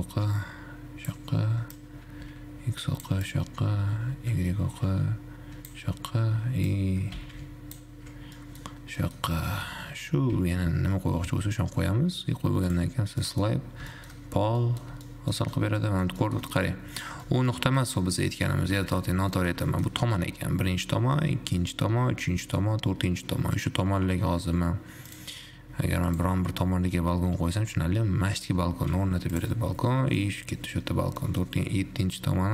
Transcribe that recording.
oqa shaqqa, x oqa shaqqa, y oqa shaqqa, shaqqa. Shu yana nima qo'ymoqchi bo'lsa shuni qo'yamiz. Qo'yib bo'lgandan keyin slide pol oson qilib beradi. Mana ko'rib qarang. U nuqta emas, biz aytganimiz, to'g'ri noto'g'ri aytaman. Bu tomon ekan. Birinchi tomon, ikkinchi tomon, uchinchi tomon, to'rtinchi tomon. Shu tomonlarga hozir men agar men biron bir tomonga balkon qo'ysam, tushunarli, masjidga balkonni o'rnatib beradi balkon. Shu ketdi, shu yerda balkon. 7-tomon